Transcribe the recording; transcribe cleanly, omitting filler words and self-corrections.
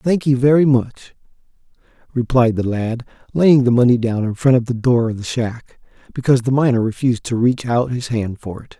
"Thank you very much," replied the lad, laying the money down in front of the door of the shack, because the miner refused to reach out his hand for it.